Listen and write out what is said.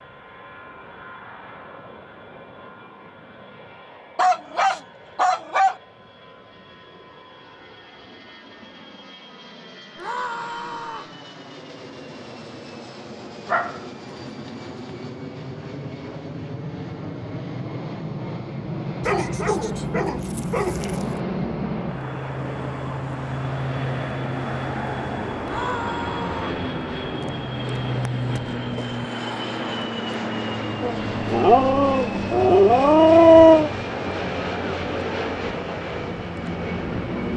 (no speech)